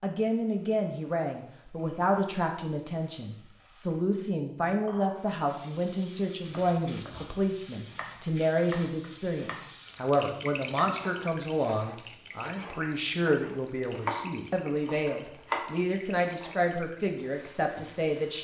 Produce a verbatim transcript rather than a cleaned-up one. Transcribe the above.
Again and again he rang, but without attracting attention. So Lucien finally left the house and went in search of Blinders, the policeman, to narrate his experience. However, when the monster comes along, I'm pretty sure that you'll be able to see. Heavily veiled. Neither can I describe her figure except to say that she